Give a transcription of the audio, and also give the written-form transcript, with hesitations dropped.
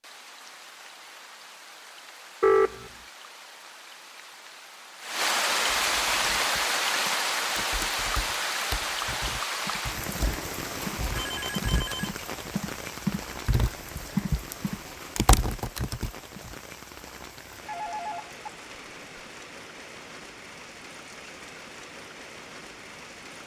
(no speech)